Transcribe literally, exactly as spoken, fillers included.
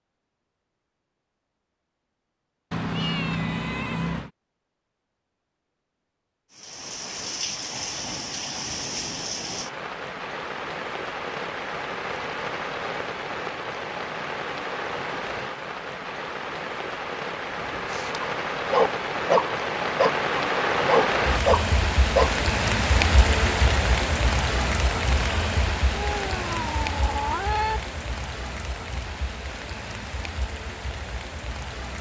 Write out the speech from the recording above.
(no speech)